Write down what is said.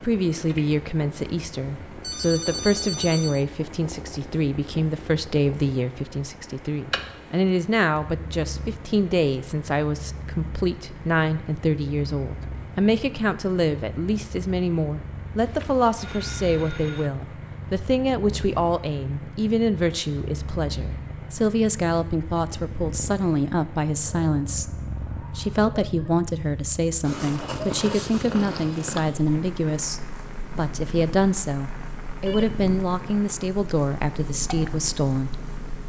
Previously, the year commenced at Easter, so that the 1st of January 1563 became the first day of the year 1563. And it is now but just 15 days since I was complete 39 years old. I make account to live at least as many more. Let the philosophers say what they will. The thing at which we all aim, even in virtue, is pleasure. Sylvia's galloping thoughts were pulled suddenly up by his silence. She felt that he wanted her to say something, but she could think of nothing besides an ambiguous, but if he had done so, it would have been locking the stable door after the steed was stolen.